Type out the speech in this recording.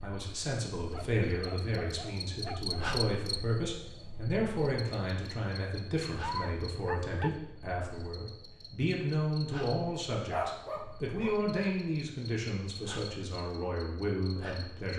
I was sensible of the failure of the various means hitherto employed for the purpose, and therefore inclined to try a method different from any before attempted, afterward. Be it known to all subjects that we ordain these conditions for such as our royal will and pleasure.